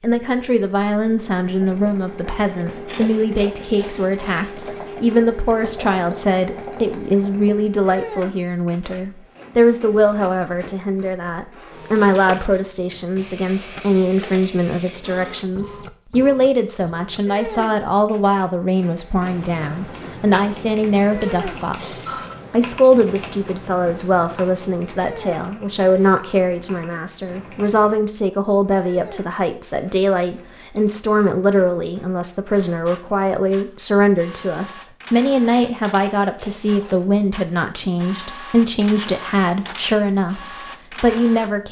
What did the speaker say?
In the country, the violins sounded in the room of the peasant. The newly baked cakes were attacked. Even the poorest child said, "It is really delightful here in winter." There was the will, however, to hinder that, and my loud protestations against any infringement of its directions. You related so much, and I saw it all the while the rain was pouring down, and I standing there with the dust-box. I scolded the stupid fellows well for listening to that tale, which I would not carry to my master, resolving to take a whole bevy up to the heights at daylight and storm it literally, unless the prisoner were quietly surrendered to us. Many a night have I got up to see if the wind had not changed, and changed it had, sure enough. But you never